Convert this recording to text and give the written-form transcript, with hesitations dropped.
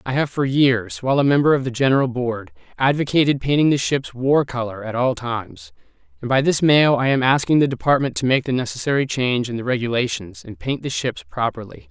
I have for years, while a member of the General Board, advocated painting the ship's war color at all times. And by this mail, I am asking the department to make the necessary change in the regulations and paint the ships properly.